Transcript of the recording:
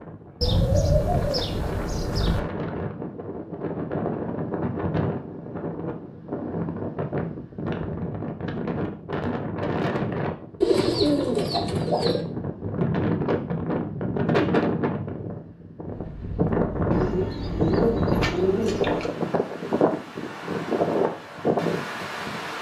(no speech)